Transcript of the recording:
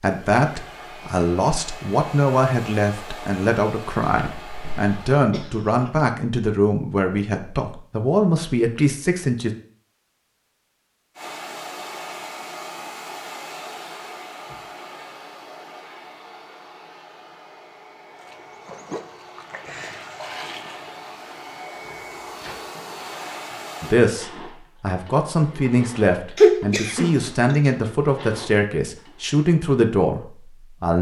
At that, I lost what Noah had left and let out a cry and turned to run back into the room where we had talked. The wall must be at least 6 inches. I have got some feelings left, and to see you standing at the foot of that staircase, shooting through the door,